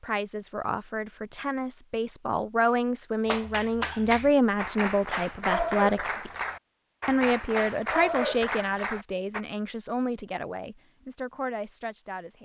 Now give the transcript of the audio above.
Prizes were offered for tennis, baseball, rowing, swimming, running, and every imaginable type of athletic feat. Henry appeared a trifle shaken out of his daze and anxious only to get away. Mr. Cordyce stretched out his hand.